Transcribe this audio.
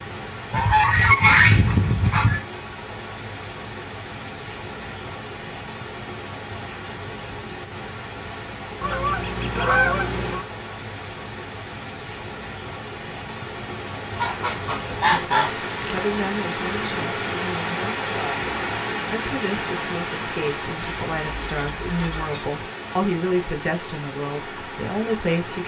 Having done his morning check in the North Star, after this the smoke escaped into the light of stars innumerable. All he really possessed in the world, the only place he